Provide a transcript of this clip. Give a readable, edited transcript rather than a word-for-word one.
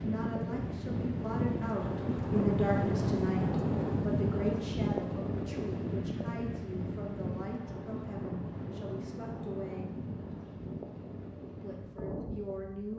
Not a light shall be blotted out in the darkness tonight, but the great shadow of the tree which hides you from the light of heaven shall be swept away. Blickford, your new